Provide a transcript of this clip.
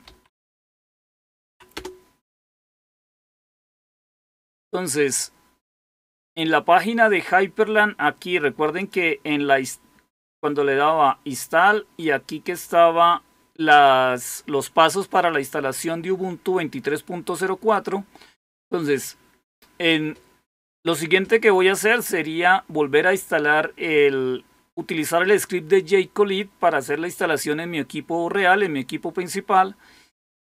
Entonces, en la página de Hyprland, aquí recuerden que cuando le daba install y aquí que estaba los pasos para la instalación de Ubuntu 23.04. Entonces, lo siguiente que voy a hacer sería volver a instalar utilizar el script de jcolit para hacer la instalación en mi equipo real, en mi equipo principal.